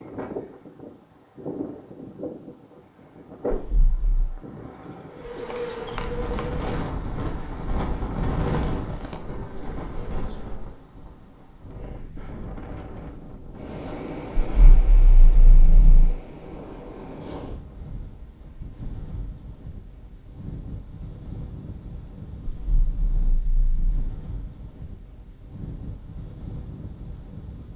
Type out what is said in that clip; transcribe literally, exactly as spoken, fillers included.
(no speech)